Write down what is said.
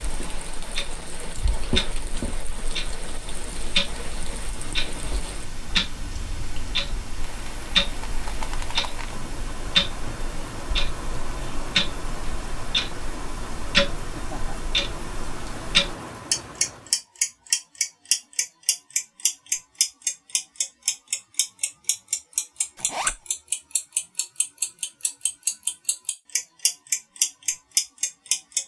(no speech)